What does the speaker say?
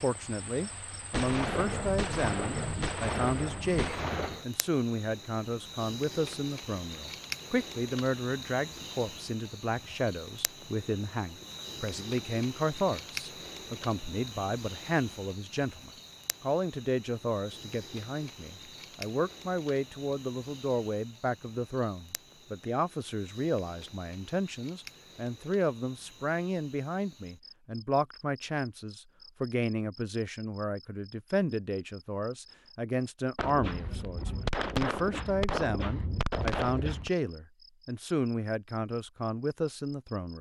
Fortunately, among the first I examined, I found his jade, and soon we had Kantos Kan with us in the throne room. Quickly the murderer dragged the corpse into the black shadows within the hangar. Presently came Carthoris, accompanied by but a handful of his gentlemen. Calling to Dejothoris to get behind me, I worked my way toward the little doorway back of the throne, but the officers realized my intentions, and 3 of them sprang in behind me and blocked my chances for gaining a position where I could have defended Dejothoris against an army of swordsmen. When first I examined, I found his jailer, and soon we had Kantos Kan with us in the throne room.